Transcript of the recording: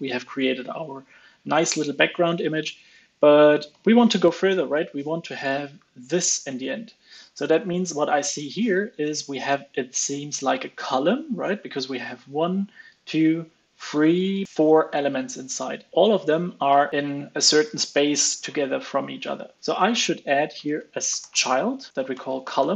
We have created our nice little background image, but we want to go further, right? We want to have this in the end. So that means what I see here is we have, it seems like a column, right? Because we have 1, 2, 3, 4 elements inside. All of them are in a certain space together from each other. So I should add here a child that we call column.